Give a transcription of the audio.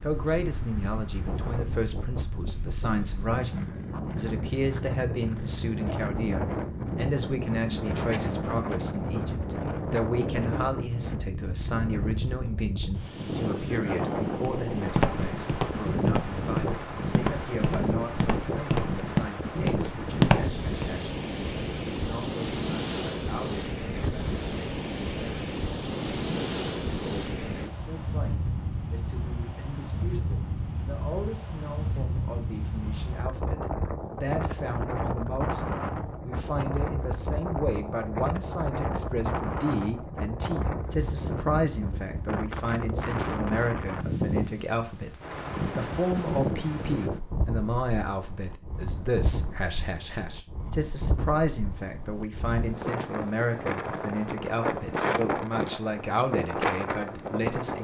How great is the analogy between the first principles of the science of writing, as it appears to have been pursued in Chaldea, and as we can actually trace its progress in Egypt, that we can hardly hesitate to assign the original invention to a period before the Hamitic race broke up in the Bible. The statement here but not so plainly on the sign for x, which is --, makes it not only matter that our King Lamech is ancestral to this it is so plain as to be indisputable. The oldest known form of the Phoenician alphabet, that found on the milestone, we find it in the same way but one sign to express the D and T. 'Tis a surprising fact that we find in Central America a phonetic alphabet, the form of PP, and the Maya alphabet is this ###. 'Tis a surprising fact that we find in Central America a phonetic alphabet, look much like our letter K, but letters